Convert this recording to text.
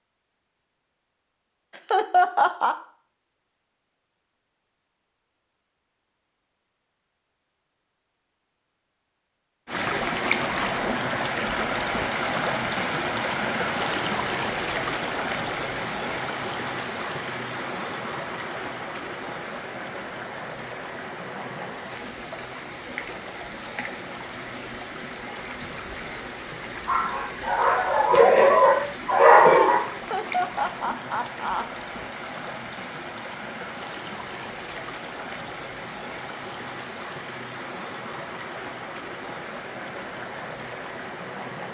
(no speech)